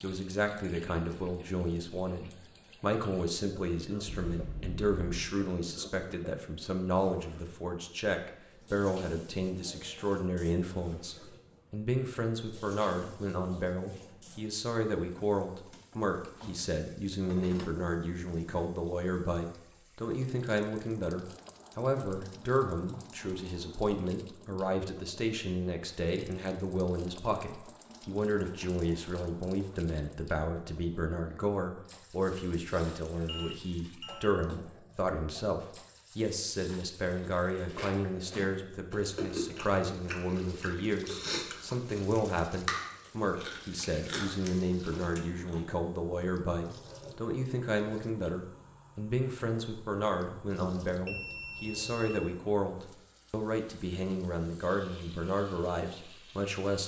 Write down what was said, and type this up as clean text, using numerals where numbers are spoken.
It was exactly the kind of will Julius wanted. Michael was simply his instrument, and Durham shrewdly suspected that from some knowledge of the forged check, Beryl had obtained this extraordinary influence. "And being friends with Bernard," went on Beryl, "he is sorry that we quarreled. Mark," he said, using the name Bernard usually called the lawyer by, "don't you think I am looking better?" However, Durham, true to his appointment, arrived at the station the next day and had the will in his pocket. He wondered if Julius really believed the man at the Bower to be Bernard Gore, or if he was trying to learn what he, Durham, thought himself. "Yes," said Miss Berengaria, climbing the stairs with a briskness surprising in a woman of her years. "Something will happen." "Mark," he said, using the name Bernard usually called the lawyer by, "don't you think I am looking better?" "And being friends with Bernard," went on Beryl, "he is sorry that we quarreled. No right to be hanging around the garden when Bernard arrived, much less